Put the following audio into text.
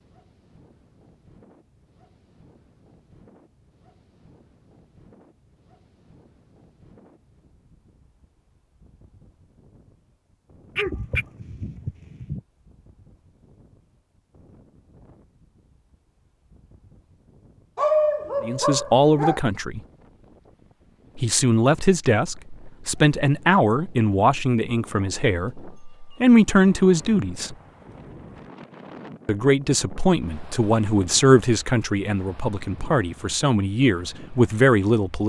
Audiences all over the country. He soon left his desk, spent an hour in washing the ink from his hair, and returned to his duties. A great disappointment to one who had served his country and the Republican Party for so many years with very little political